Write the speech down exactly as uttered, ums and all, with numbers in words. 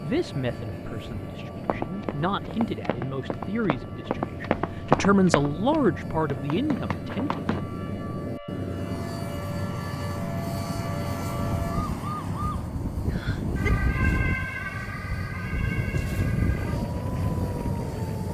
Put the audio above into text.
This method of personal distribution, not hinted at in most theories of distribution, determines a large part of the income intended.